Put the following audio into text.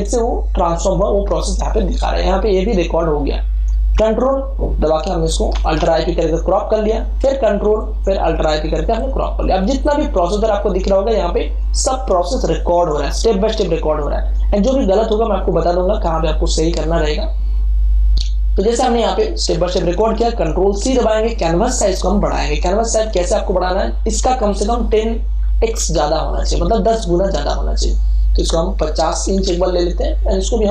से वो ट्रांसफॉर्म हुआ, वो प्रोसेस यहाँ पे दिखा रहा है। यहाँ पे ये भी रिकॉर्ड हो गया। कंट्रोल दबा के हमने इसको अल्ट्रा आई पी करके क्रॉप कर लिया, फिर कंट्रोल फिर अल्ट्रा आई पी करके हमने क्रॉप कर लिया। अब जितना भी प्रोसेसर आपको दिख रहा होगा यहाँ पे सब प्रोसेस रिकॉर्ड हो रहा है, स्टेप बाय स्टेप रिकॉर्ड हो रहा है। एंड जो भी गलत होगा मैं आपको बता दूंगा कहाँ पे आपको सही करना रहेगा। तो जैसे हमने यहाँ पे स्टेप बाय स्टेप रिकॉर्ड किया, कंट्रोल सी दबाएंगे, कैनवस साइज को हम बढ़ाएंगे। कैनवस साइज कैसे आपको बढ़ाना है, इसका कम से कम 10x ज्यादा होना चाहिए, मतलब 10 गुना ज्यादा होना चाहिए। तो इसको हम 50 इंच एक बार ले लेते हैं, इसको भी